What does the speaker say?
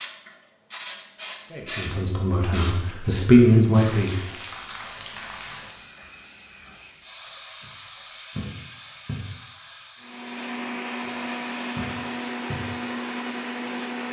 Here comes Conrad Hanna, as speeding as might be.